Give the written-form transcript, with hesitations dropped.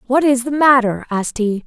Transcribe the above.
"What is the matter?" asked he.